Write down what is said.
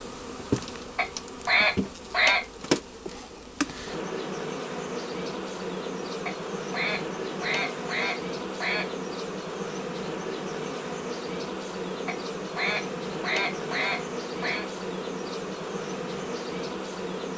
(no speech)